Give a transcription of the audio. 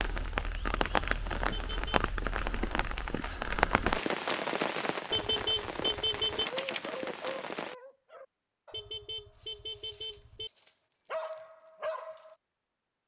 (no speech)